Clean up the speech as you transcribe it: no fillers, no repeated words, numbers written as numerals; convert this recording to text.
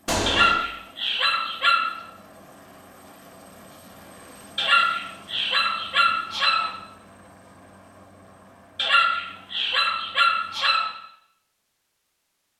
(no speech)